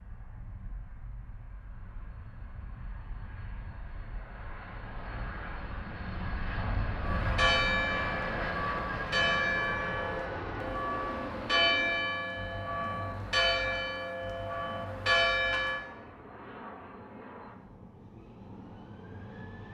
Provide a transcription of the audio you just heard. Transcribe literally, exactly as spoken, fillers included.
(no speech)